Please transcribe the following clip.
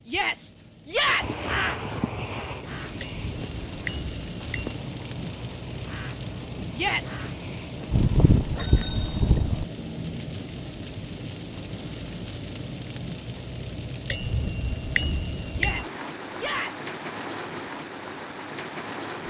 Yes! Yes! Yes! Yes! Yes!